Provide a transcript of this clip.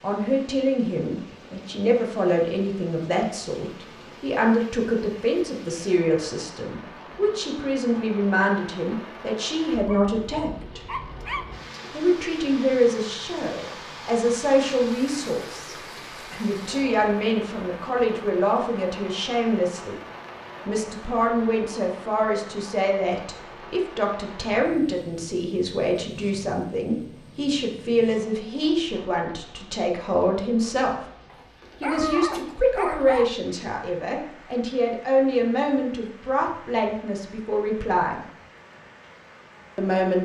On her telling him that she never followed anything of that sort, he undertook a defense of the serial system, which she presently reminded him that she had not attacked. They were treating her as a show, as a social resource, and the two young men from the college were laughing at her shamelessly. Mr. Pardon went so far as to say that if Dr. Tarrant didn't see his way to do something, he should feel as if he should want to take hold himself. He was used to quick operations, however, and he had only a moment of bright blankness before replying. The moment